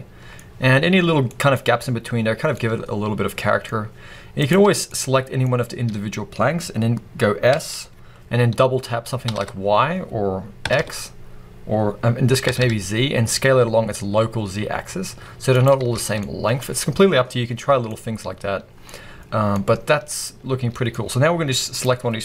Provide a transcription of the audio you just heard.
And any little kind of gaps in between there kind of give it a little bit of character. And you can always select any one of the individual planks and then go S and then double tap something like Y or X or in this case maybe Z and scale it along its local Z axis. So they're not all the same length. It's completely up to you. You can try little things like that. But that's looking pretty cool. So now we're going to select one of these